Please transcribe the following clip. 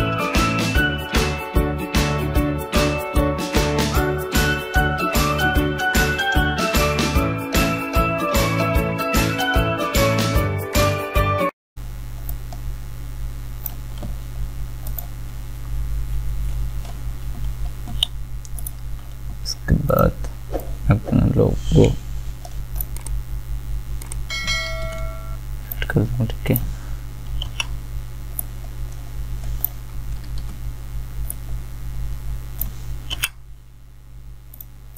इसके बाद अपना लोगो कर दूँ, ठीक है।